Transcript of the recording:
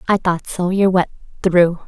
I thought so. You're wet through.